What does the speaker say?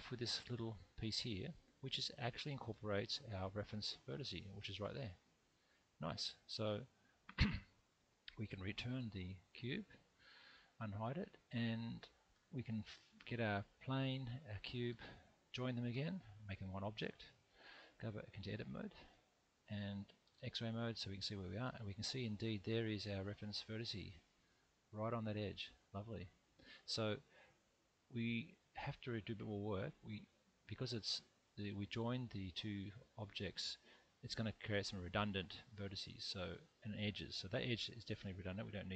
for this little piece here, which is actually incorporates our reference vertice, which is right there. Nice. So we can return the cube, unhide it, and we can get our plane, our cube, join them again, make them one object, go back into edit mode and X-ray mode so we can see where we are, and we can see indeed there is our reference vertice right on that edge. Lovely. So we have to do a bit more work. Because we joined the two objects, it's going to create some redundant vertices and edges. So that edge is definitely redundant. We don't need